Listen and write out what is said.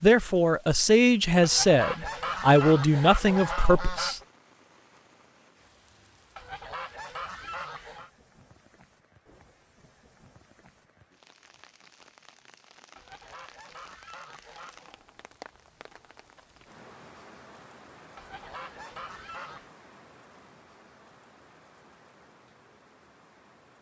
Therefore a sage has said, I will do nothing of purpose.